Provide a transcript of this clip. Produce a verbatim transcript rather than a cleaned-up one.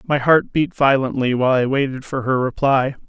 My heart beat violently while I waited for her reply.